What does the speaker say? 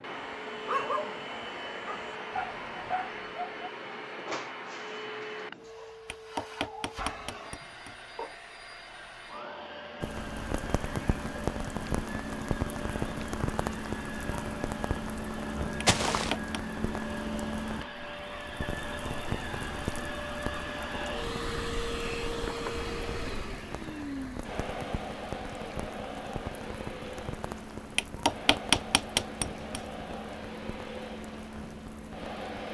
(no speech)